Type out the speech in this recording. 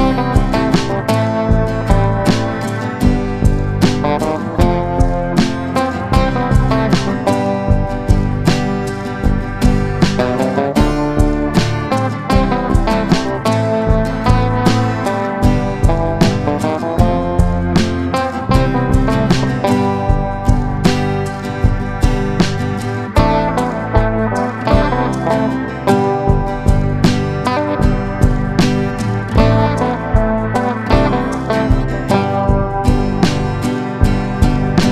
(no speech)